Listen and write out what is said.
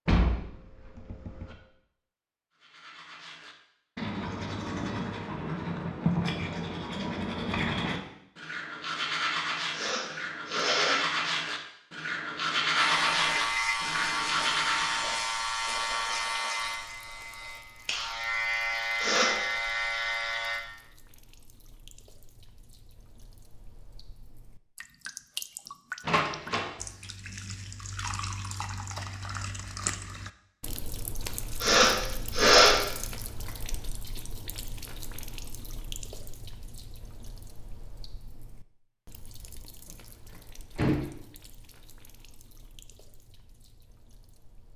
(no speech)